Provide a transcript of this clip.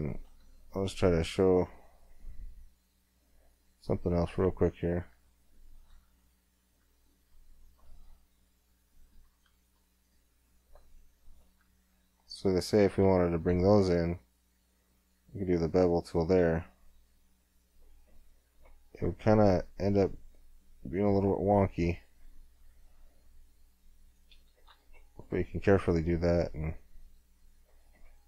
Let's try to show something else real quick here. So they say if we wanted to bring those in, we could do the bevel tool there. It would kind of end up being a little bit wonky, but you can carefully do that and